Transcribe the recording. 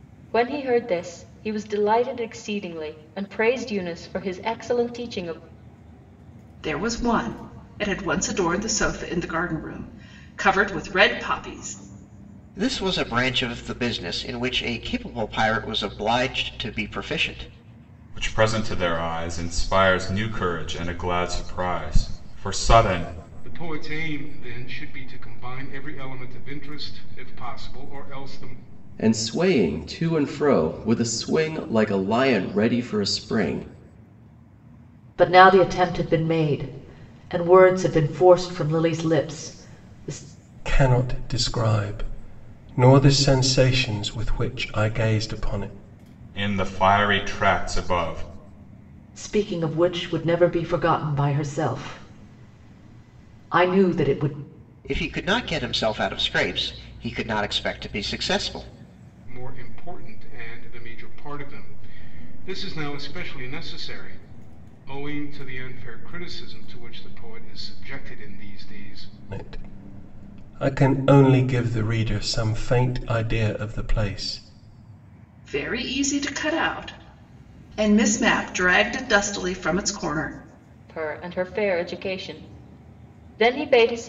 When he heard this, he was delighted exceedingly, and praised Eunice for his excellent teaching of. There was one, it had once adorned the sofa in the garden room, covered with red poppies. This was a branch of the business in which a capable pirate was obliged to be proficient, which present to their eyes inspires new courage and a glad surprise. For sudden, the poet's aim then should be to combine every element of interest, if possible, or else the. And swaying to and fro with a swing like a lion ready for a spring. But now the attempt had been made, and words had been forced from Lily's lips. Cannot describe, nor the sensations with which I gazed upon it. In the fiery tracts above. Speaking of which would never be forgotten by herself. I knew that it would. If he could not get himself out of scrapes, he could not expect to be successful. More important and the major part of them. This is now especially necessary, owing to the unfair criticism to which the poet is subjected in these days. I can only give the reader some faint idea of the place. Very easy to cut out. And Miss Mapp dragged it dustily from its corner. Her and her fair education. Then he bade his